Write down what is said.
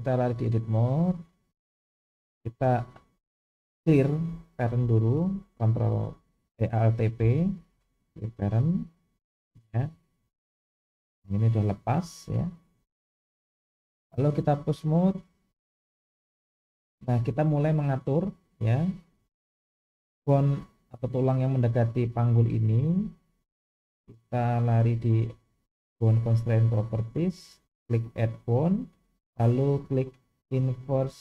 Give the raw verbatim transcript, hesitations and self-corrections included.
Kita lari di edit mode, kita clear parent dulu, Ctrl Alt P, clear parent ya. Ini udah lepas ya. Lalu kita push mode. Nah, kita mulai mengatur ya bone atau tulang yang mendekati panggul ini. Kita lari di bone constraint properties, klik add bone, lalu klik inverse